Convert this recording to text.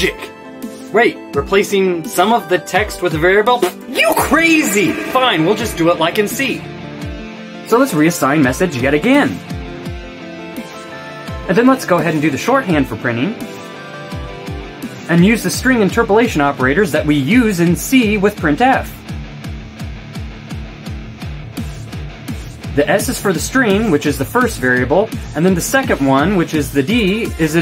Wait, replacing some of the text with a variable? You crazy! Fine, we'll just do it like in C. So let's reassign message yet again. And then let's go ahead and do the shorthand for printing. And use the string interpolation operators that we use in C with printf. The S is for the string, which is the first variable, and then the second one, which is the D, is